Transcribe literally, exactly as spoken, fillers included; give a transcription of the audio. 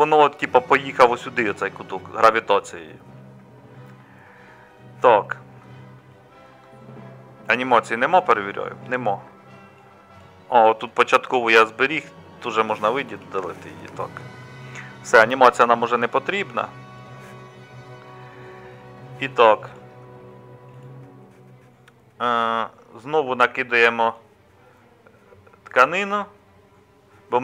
Воно, типа, поїхав сюди, оцей куток, гравітацією. Так. Анімації нема, перевіряю? Нема. О, тут початкову я зберіг, тут вже можна виділити її, так. Все, анімація нам уже не потрібна. І так. Е, знову накидаємо тканину.